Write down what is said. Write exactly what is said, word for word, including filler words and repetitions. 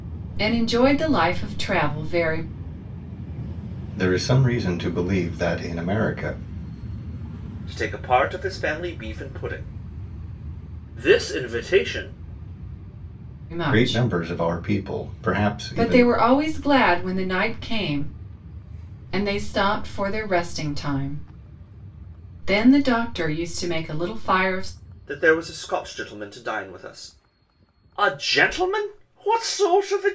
and enjoyed the life of travel very much. There is some reason to believe that in America, to take a part of his family beef and pudding. This invitation, great numbers of our people, perhaps but even... they were always glad when the night came, and they stopped for their resting time. Then the doctor used to make a little fire of... that there was a Scotch gentleman to dine with us. A gentleman? What sort of a